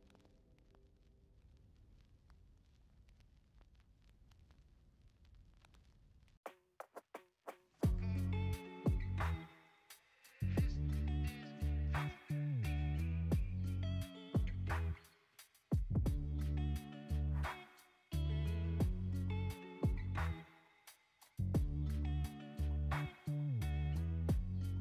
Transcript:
(no speech)